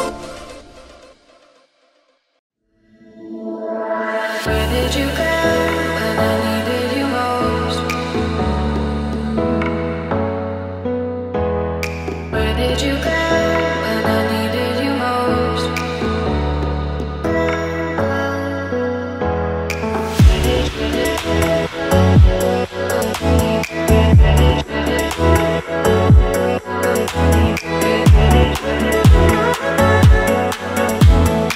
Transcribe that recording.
Where did you go when I needed you most? Where did you go when I needed you most?